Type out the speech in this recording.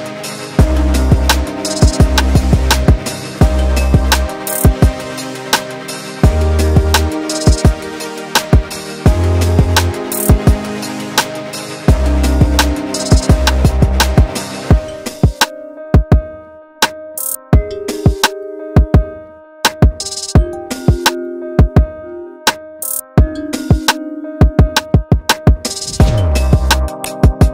(no speech)